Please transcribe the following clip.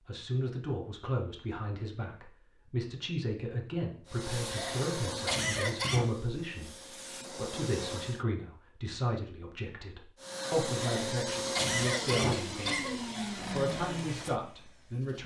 As soon as the door was closed behind his back, Mr. Cheesacre again prepared to throw himself into his former position, but to this Mrs. Greenow decidedly objected. Offered no protection, for a time he stopped, then returned.